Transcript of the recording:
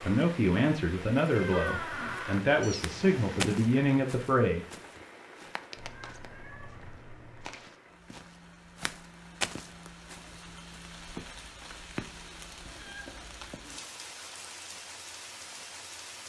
Pinocchio answered with another blow, and that was the signal for the beginning of the fray.